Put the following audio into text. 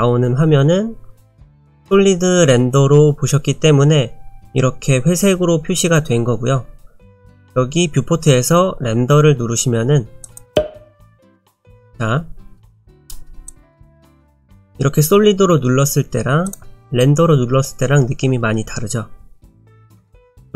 나오는 화면은 솔리드 렌더로 보셨기 때문에 이렇게 회색으로 표시가 된 거고요. 여기 뷰포트에서 렌더를 누르시면은 자, 이렇게 솔리드로 눌렀을 때랑 렌더로 눌렀을 때랑 느낌이 많이 다르죠.